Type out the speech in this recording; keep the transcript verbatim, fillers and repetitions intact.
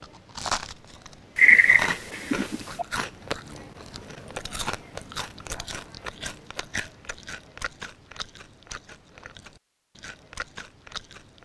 (no speech)